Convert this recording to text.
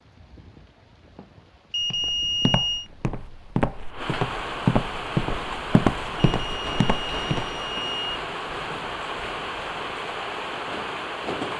(no speech)